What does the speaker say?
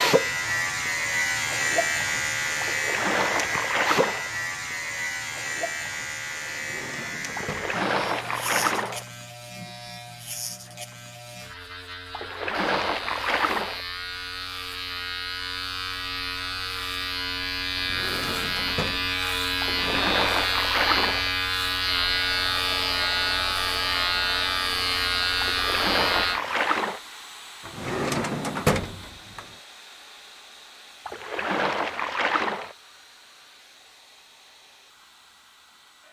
(no speech)